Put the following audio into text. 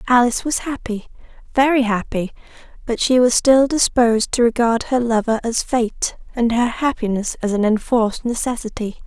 Alice was happy, very happy, but she was still disposed to regard her lover as fate and her happiness as an enforced necessity.